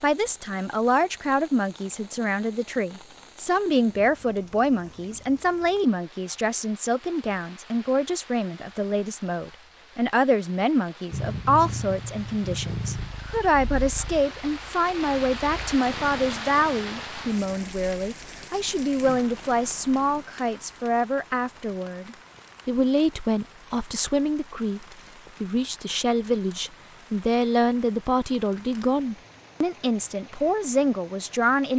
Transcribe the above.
By this time a large crowd of monkeys had surrounded the tree, some being barefooted boy monkeys and some lady monkeys dressed in silken gowns and gorgeous raiment of the latest mode, and others men monkeys of all sorts and conditions. "Could I but escape and find my way back to my father's valley," he moaned wearily, "I should be willing to fly small kites forever afterward." They were late when, after swimming the creek, they reached the shell village, and there learned that the party had already gone. In an instant poor Zingle was drawn in